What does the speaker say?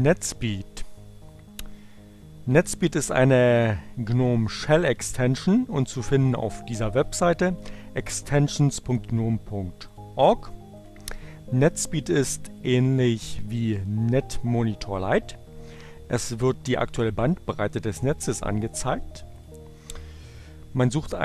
NetSpeed. NetSpeed ist eine GNOME Shell Extension und zu finden auf dieser Webseite extensions.gnome.org. NetSpeed ist ähnlich wie NetMonitor Lite. Es wird die aktuelle Bandbreite des Netzes angezeigt. Man sucht